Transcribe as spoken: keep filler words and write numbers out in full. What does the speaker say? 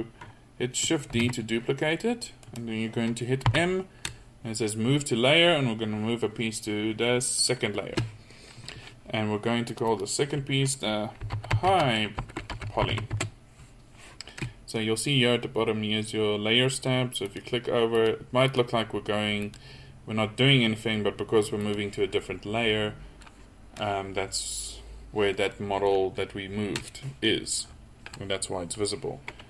hit Shift D to duplicate it, and then you're going to hit M, and it says move to layer, and we're going to move a piece to the second layer. And we're going to call the second piece the high poly. So you'll see here at the bottom here's your layers tab. So if you click over, it might look like we're going, we're not doing anything, but because we're moving to a different layer, um, that's where that model that we moved is, and that's why it's visible.